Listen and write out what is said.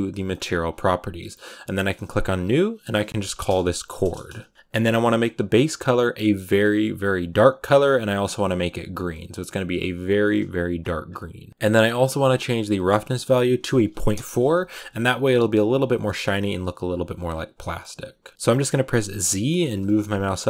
the material properties. And then I can click on new and I can just call this cord. And then I want to make the base color a very, very dark color, and I also want to make it green. So it's going to be a very, very dark green. And then I also want to change the roughness value to a 0.4, and that way it'll be a little bit more shiny and look a little bit more like plastic. So I'm just going to press Z and move my mouse up